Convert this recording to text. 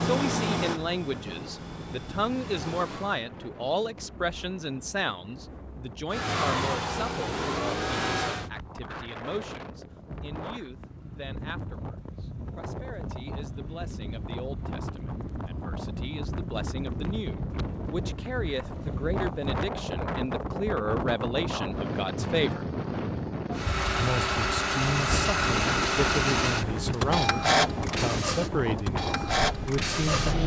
So we see in languages, the tongue is more pliant to all expressions and sounds, the joints are more supple to all kinds of activity and motions in youth than afterwards. Prosperity is the blessing of the Old Testament, adversity is the blessing of the New, which carrieth the greater benediction in the clearer revelation of God's favor. Most extreme suffering difficult in these surroundings, found separating us, would seem to be